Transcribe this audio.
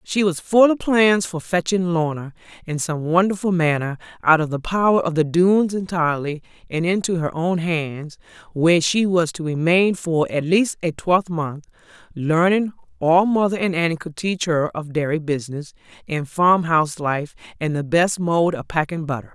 She was full of plans for fetching Lorna in some wonderful manner out of the power of the Doones entirely and into her own hands, where she was to remain for at least a 12th month, learning all Mother and Annie could teach her of dairy business and farmhouse life and the best mode of packing butter.